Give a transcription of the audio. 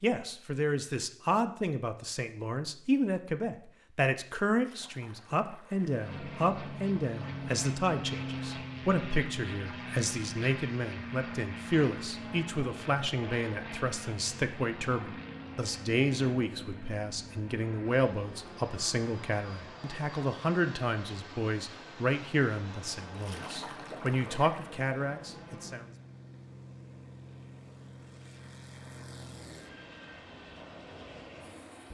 Yes, for there is this odd thing about the St. Lawrence, even at Quebec, that its current streams up and down as the tide changes. What a picture here, as these naked men leapt in fearless, each with a flashing bayonet thrust in his thick white turban. Thus days or weeks would pass in getting the whaleboats up a single cataract, and tackled 100 times as boys right here on the St. Lawrence. When you talk of cataracts, it sounds...